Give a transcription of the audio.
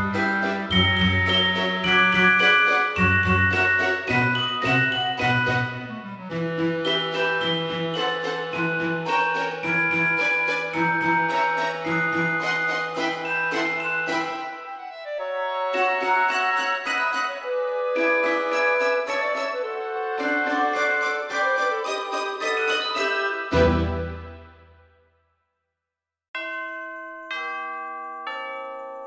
(no speech)